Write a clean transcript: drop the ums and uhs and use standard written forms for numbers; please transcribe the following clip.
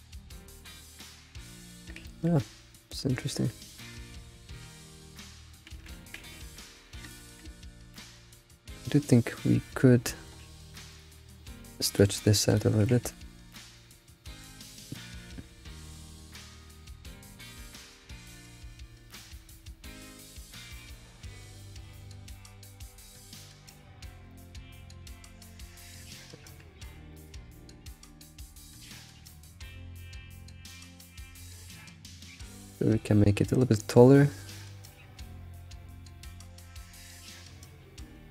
Yeah, it's interesting. I do think we could stretch this out a little bit. So we can make it a little bit taller.